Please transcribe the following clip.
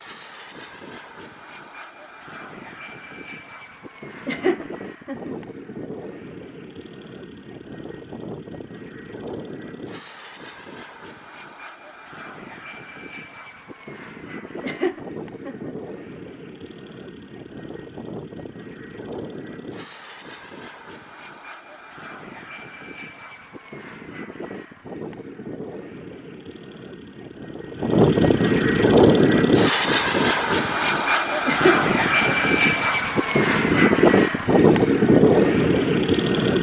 (no speech)